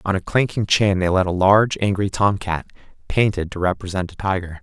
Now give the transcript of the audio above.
On a clanking chain they led a large, angry tomcat, painted to represent a tiger.